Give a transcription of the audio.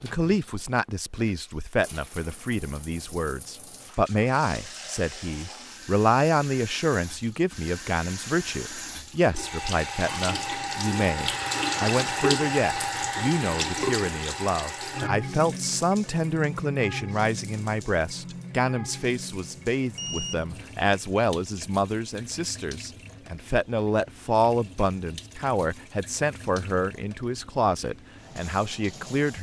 The Caliph was not displeased with Fetnah for the freedom of these words. "But may I," said he, "rely on the assurance you give me of Ghanem's virtue?" "Yes," replied Fetnah, "you may." I went further yet. "You know the tyranny of love." I felt some tender inclination rising in my breast. Ghanem's face was bathed with them, as well as his mother's and sister's, and Fetnah let fall abundance how had sent for her into his closet, and how she had cleared